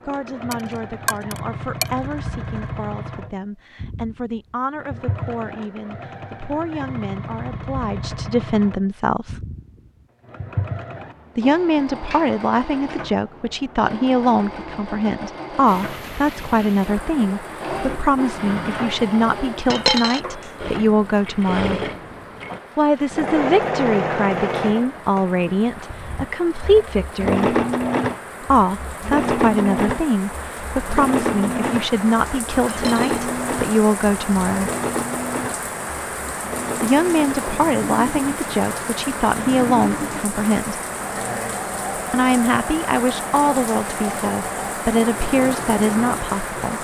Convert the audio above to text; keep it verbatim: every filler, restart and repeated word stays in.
guards of Monsieur the Cardinal are forever seeking quarrels with them, and for the honor of the poor even, the poor young men are obliged to defend themselves. The young man departed, laughing at the joke, which he thought he alone could comprehend. "Ah, that's quite another thing. But promise me, if you should not be killed tonight, that you will go tomorrow." "Why, this is a victory!" cried the king, all radiant. "A complete victory!" "Ah, that's quite another thing. But promise me, if you should not be killed tonight, that you will go tomorrow." The young man departed, laughing at the joke, which he thought he alone could comprehend. "When I am happy, I wish all the world to be so, but it appears that is not possible.